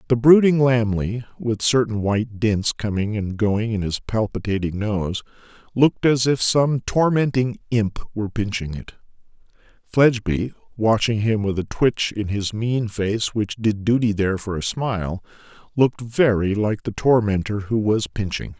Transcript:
The brooding Lamley, with certain white dints coming and going in his palpitating nose, looked as if some tormenting imp were pinching it. Fledgeby, watching him with a twitch in his mean face which did duty there for a smile, looked very like the tormentor who was pinching.